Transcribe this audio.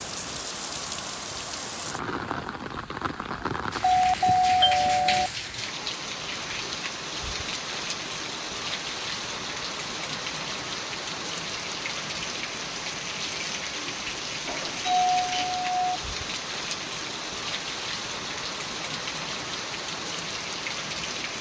(no speech)